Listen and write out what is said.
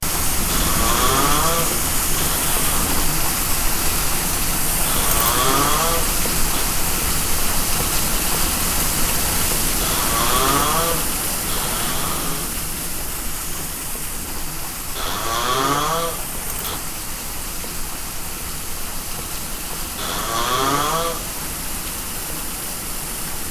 (no speech)